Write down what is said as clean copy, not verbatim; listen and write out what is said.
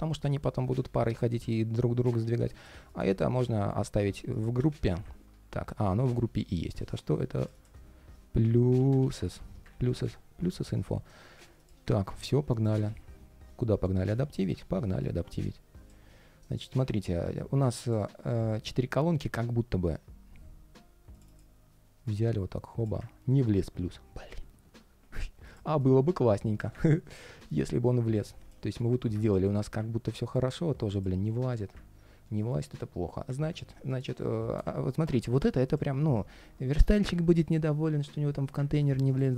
потому что они потом будут парой ходить и друг друга сдвигать. А это можно оставить в группе. Так, оно в группе и есть. Это что? Это pluses info. Так, все, погнали. Куда погнали? Адаптивить? Погнали адаптивить. Значит, смотрите, у нас 4 колонки как будто бы взяли вот так, хоба, не влез плюс. Блин. А было бы классненько, если бы он влез. То есть мы вот тут сделали, у нас как будто все хорошо, тоже, блин, не влазит. Не влазит, это плохо. Значит, вот смотрите, вот это прям, ну, верстальщик будет недоволен, что у него там в контейнер не влез.